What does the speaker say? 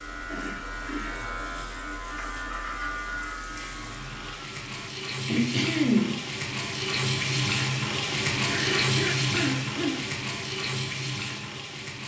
(no speech)